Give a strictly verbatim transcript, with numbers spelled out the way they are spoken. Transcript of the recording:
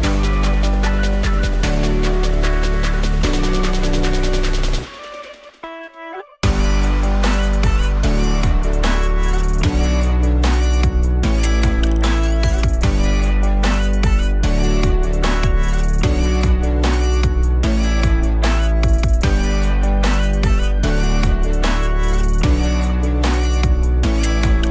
(no speech)